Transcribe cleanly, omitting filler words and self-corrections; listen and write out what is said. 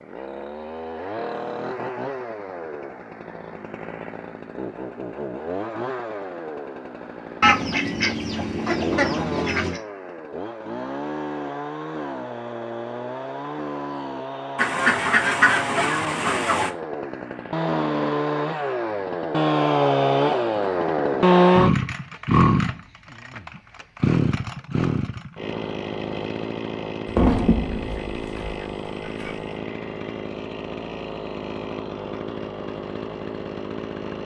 (no speech)